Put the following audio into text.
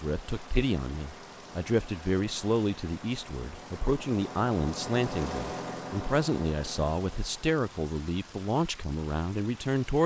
breath took pity on me. I drifted very slowly to the eastward, approaching the island slantingly, and presently I saw with hysterical relief the launch come around and return toward me.